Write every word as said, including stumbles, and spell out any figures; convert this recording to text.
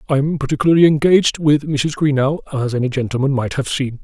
I'm particularly engaged with Missus Greenow, as any gentleman might have seen.